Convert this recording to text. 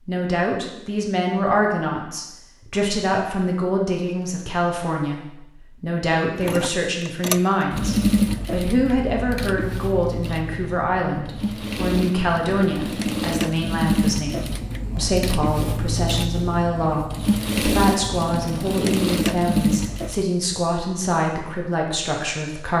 No doubt, these men were Argonauts, drifted up from the gold diggings of California. No doubt they were searching for new mines. But who had ever heard of gold in Vancouver Island, or New Caledonia, as the mainland was named? St. Paul, processions a mile long, fat squaws and whole Indian families sitting squat inside the crib-like structure of the car